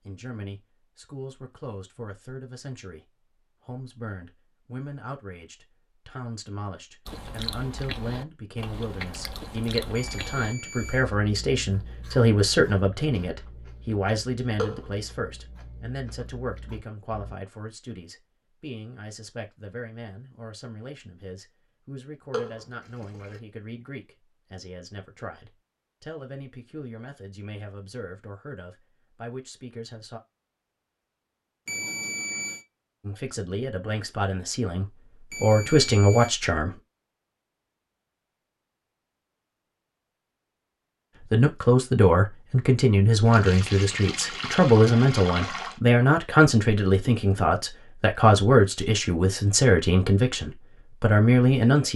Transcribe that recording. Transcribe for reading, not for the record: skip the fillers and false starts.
In Germany, schools were closed for a third of a century. Homes burned, women outraged, towns demolished, and the untilled land became a wilderness. Deeming it waste of time to prepare for any station till he was certain of obtaining it, he wisely demanded the place first, and then set to work to become qualified for its duties, being, I suspect, the very man, or some relation of his, who is recorded as not knowing whether he could read Greek, as he has never tried. Tell of any peculiar methods you may have observed or heard of, by which speakers have sought fixedly at a blank spot in the ceiling, or twisting a watch charm. The Knook closed the door and continued his wandering through the streets. Trouble is a mental one. They are not concentratedly thinking thoughts that cause words to issue with sincerity and conviction, but are merely enunciated